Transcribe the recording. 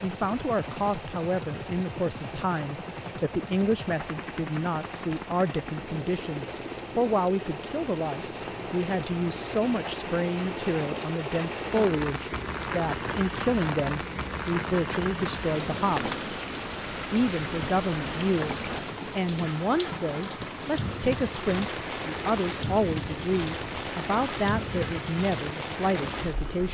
We found to our cost, however, in the course of time, that the English methods did not suit our different conditions, for while we could kill the lice, we had to use so much spraying material on the dense foliage that, in killing them, we virtually destroyed the hops, even for government mules, and when one says, "Let's take a sprint," the others always agree. About that there is never the slightest hesitation.